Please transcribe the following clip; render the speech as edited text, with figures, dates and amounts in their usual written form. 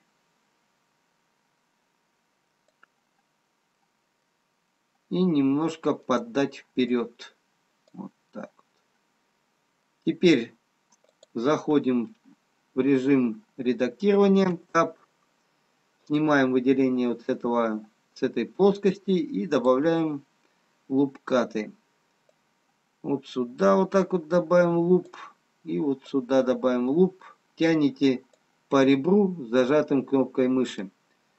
И немножко поддать вперед. Вот так вот. Теперь заходим в режим редактирования. Таб. Снимаем выделение вот с этой плоскости и добавляем лупкаты. Вот сюда вот так вот добавим луп. И вот сюда добавим луп. Тянете по ребру с зажатым кнопкой мыши.